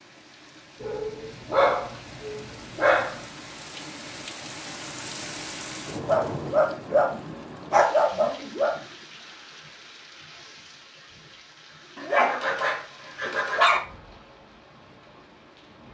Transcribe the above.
(no speech)